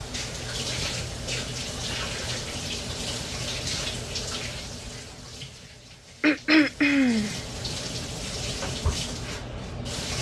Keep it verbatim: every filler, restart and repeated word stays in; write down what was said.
(no speech)